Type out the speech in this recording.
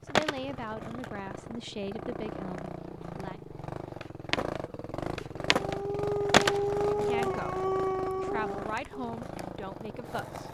So they lay about on the grass in the shade of the big elm. Can't go. Travel right home and don't make a fuss.